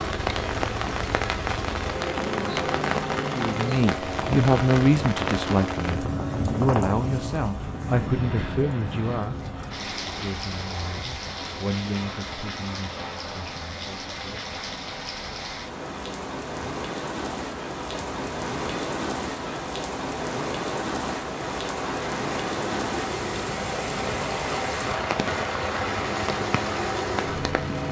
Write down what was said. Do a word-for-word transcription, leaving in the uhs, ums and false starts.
Believe me, you have no reason to dislike me. You allow yourself I couldn't affirm that you are, Gertrude inquired, wondering if his pessimistic expression insulted her.